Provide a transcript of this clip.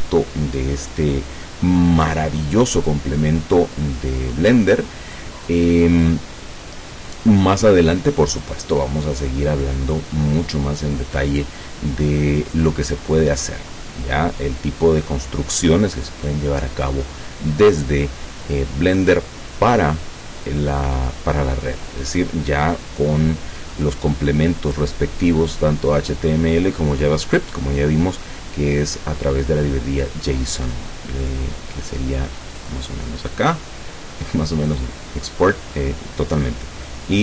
de este maravilloso complemento de Blender. Más adelante, por supuesto, vamos a seguir hablando mucho más en detalle de lo que se puede hacer, ya el tipo de construcciones que se pueden llevar a cabo desde Blender para la red, es decir, ya con los complementos respectivos, tanto HTML como JavaScript, como ya vimos que es a través de la librería JSON, que sería más o menos acá, más o menos export totalmente.